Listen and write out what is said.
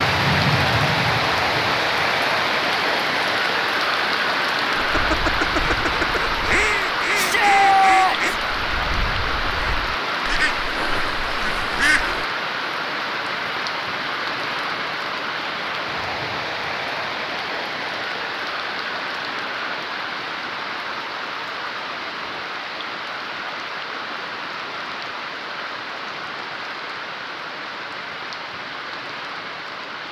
(no speech)